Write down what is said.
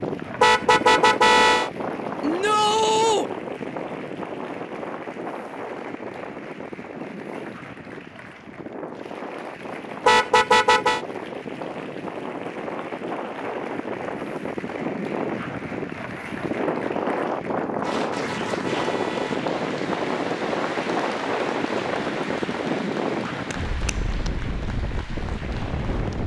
No!